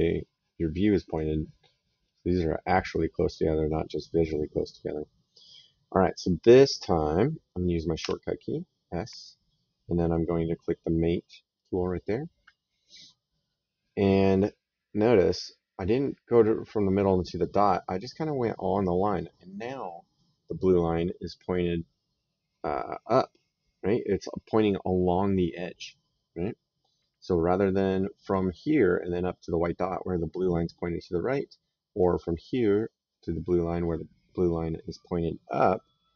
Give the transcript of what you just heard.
your view is pointed. These are actually close together, not just visually close together. All right, so this time I'm going to use my shortcut key, S, and then I'm going to click the mate tool right there. And notice I didn't go from the middle into the dot. I just kind of went on the line, and now the blue line is pointed up, right? It's pointing along the edge, right? So rather than from here and then up to the white dot where the blue line's pointing to the right, or from here to the blue line where the blue line is pointed up,